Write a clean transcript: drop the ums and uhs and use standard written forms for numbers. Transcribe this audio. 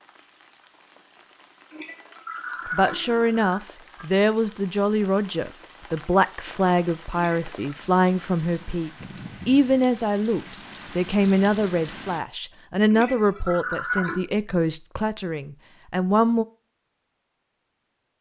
But sure enough, there was the Jolly Roger, the black flag of piracy flying from her peak. Even as I looked, there came another red flash, and another report that sent the echoes clattering, and one more